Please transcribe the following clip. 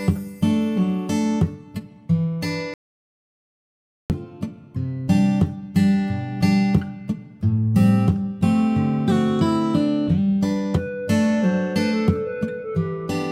(no speech)